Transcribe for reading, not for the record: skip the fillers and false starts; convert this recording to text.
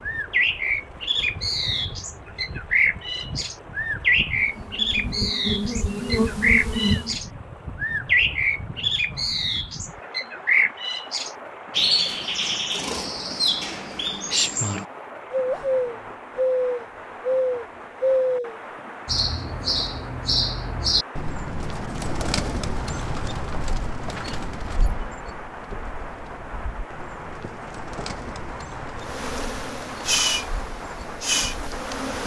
(no speech)